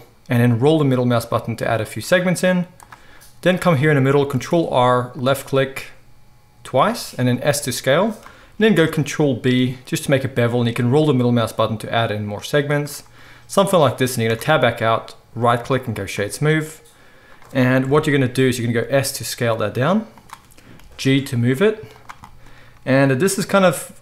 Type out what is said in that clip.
and then roll the middle mouse button to add a few segments in. Then come here in the middle, Control R, left click twice, and then S to scale. And then go Control B just to make a bevel, and you can roll the middle mouse button to add in more segments. Something like this, and you're gonna tab back out, right click and go Shade Smooth. And what you're gonna do is you're gonna go S to scale that down, G to move it. And this is kind of